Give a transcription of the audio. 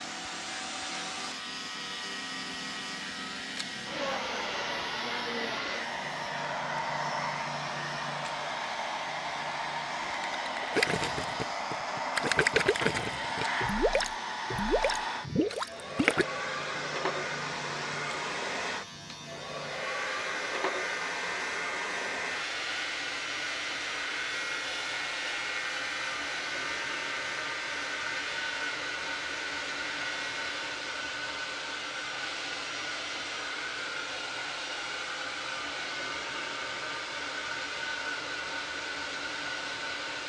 (no speech)